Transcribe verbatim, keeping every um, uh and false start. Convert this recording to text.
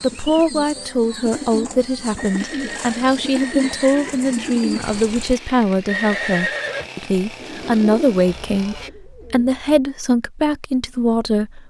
The poor wife told her all that had happened, and how she had been told in the dream of the witch's power to help her. Another wave came, and the head sunk back into the water